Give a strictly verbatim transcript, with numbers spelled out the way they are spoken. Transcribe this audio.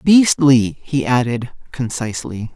Beastly, he added concisely.